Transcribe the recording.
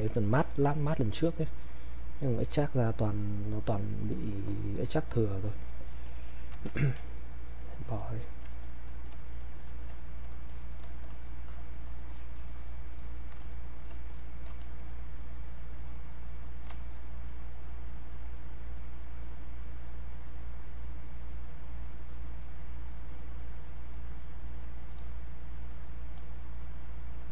phần mát lần trước ấy, nhưng mà extract ra nó toàn bị extract thừa rồi. Bỏ đi.